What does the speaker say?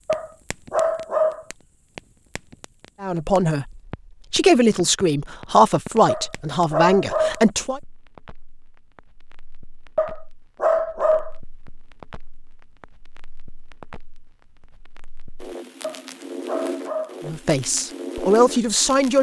Down upon her. She gave a little scream, half of fright and half of anger, and tried. Her face, or else you'd have signed your